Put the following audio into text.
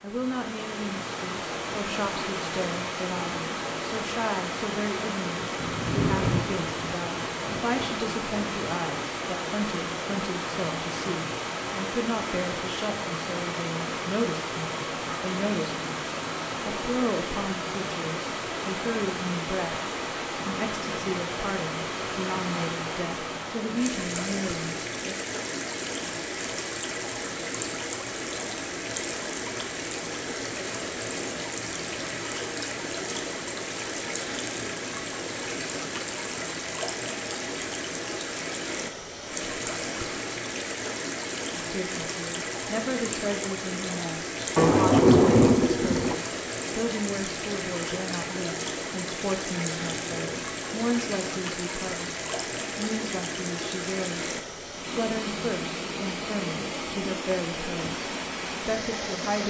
I will not name any streets, or shops which dare around me, so shy, so very ignorant, to have the face to bow. If I should disappoint the eyes, that hunted itself to see, and could not bear to shut them so they noticed me. A furrow upon the features, a hurried new breath, an ecstasy of parting, denominated death, till the evening nearly never the treasures in her nest, cautious ways disposing, building where schoolboy dare not leap, and sportsman is not bold. Morns like these we parted, noons like these she rose, fluttering first, then firmer, to her fairy throws, expected to hide